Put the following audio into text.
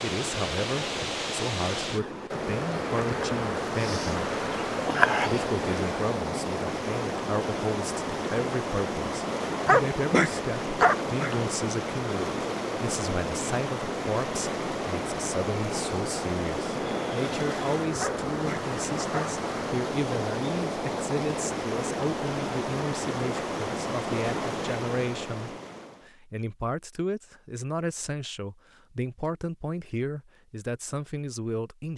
It is, however, so hard to obtain or achieve anything. Difficulties and problems without pain are opposed to every purpose, and at every step, hindrances accumulate. This is why the sight of a corpse makes it suddenly so serious. Nature always toward insistence, here even Eve exhibits to us openly the inner significance of the act of generation. And in part to it is not essential. The important point here is that something is willed in